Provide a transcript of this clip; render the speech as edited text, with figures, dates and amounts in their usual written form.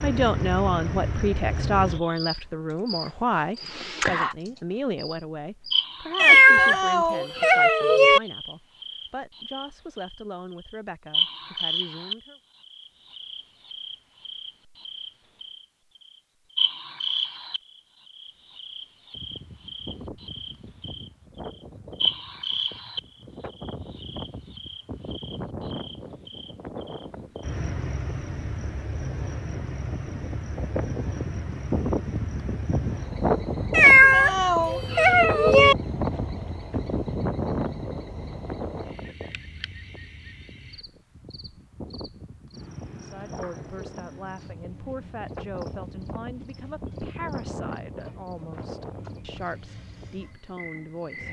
I don't know on what pretext Osborne left the room or why. Presently, Amelia went away. Perhaps the superintendent would like some pineapple. But Joss was left alone with Rebecca, who had resumed her... burst out laughing, and poor fat Joe felt inclined to become a parasite, almost. Sharp's deep-toned voice